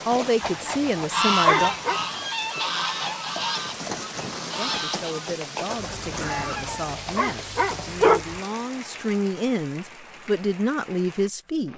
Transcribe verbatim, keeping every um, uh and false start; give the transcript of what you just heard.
All they could see in the semi-dark to show a bit of dog sticking out of the soft nest, made long stringy ends, but did not leave his feet.